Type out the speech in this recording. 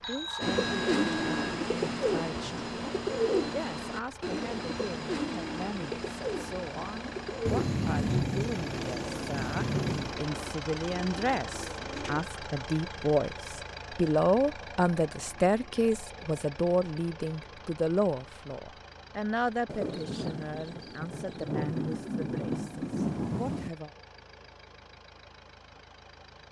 Prince Edward replied sharply. Yes, ask the handle here. You have managed so on. What are you doing here, sir? In civilian dress, asked a deep voice. Below, under the staircase, was a door leading to the lower floor. Another petitioner, answered the man with the braces. What have I...